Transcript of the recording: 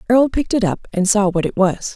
Earl picked it up and saw what it was.